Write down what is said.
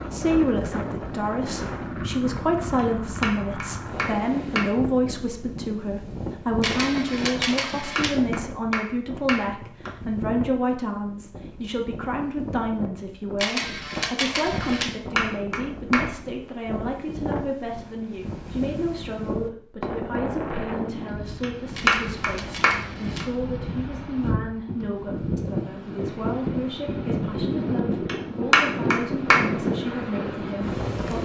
Sayula said Doris. She was quite silent for some minutes. Then a low voice whispered to her, "I will find jewels more costly than this on your beautiful neck and round your white arms. You shall be crowned with diamonds if you wear. I dislike contradicting a lady, but must state that I am likely to know her better than you." She made no struggle, but her eyes of pain and terror sought the speaker's face, and saw that he was the man Noga's brother, with his wild worship, his passionate love, all the vows and promises she had made to him.